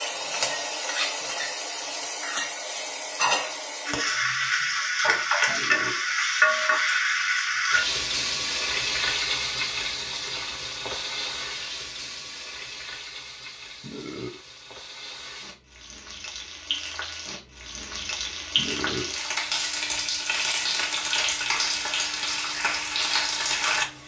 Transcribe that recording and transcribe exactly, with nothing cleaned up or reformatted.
(no speech)